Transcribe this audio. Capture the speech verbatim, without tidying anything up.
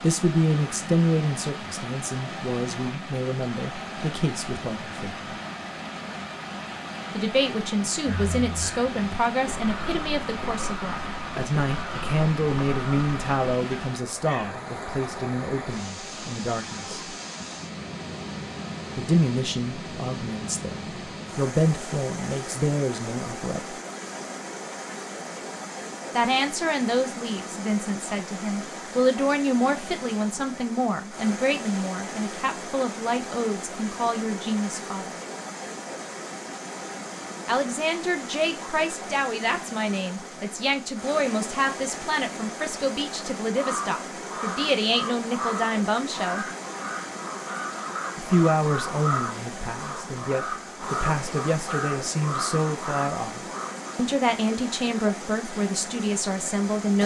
This would be an extenuating circumstance and was, we may remember, the case with biography. The debate which ensued was in its scope and progress an epitome of the course of life. At night, a candle made of mean tallow becomes a star if placed in an opening in the darkness. The diminution augments them. Your bent form makes theirs more upright. That answer and those leaves, Vincent said to him, will adorn you more fitly when something more, and greatly more, than a capful of light odes can call your genius father. Alexander J. Christ Dowie, that's my name. That's yanked to glory most half this planet from Frisco Beach to Vladivostok. The deity ain't no nickel-dime bumshell. A few hours only had passed, and yet the past of yesterday seemed so far off. Enter that antechamber of birth where the studious are assembled, and